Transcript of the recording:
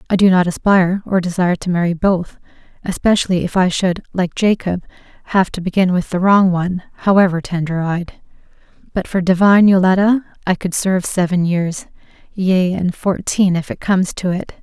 I do not aspire or desire to marry both, especially if I should, like Jacob, have to begin with the wrong one, however tender-eyed. But for divine Yoletta, I could serve 7 years, yea, and 14 if it comes to it.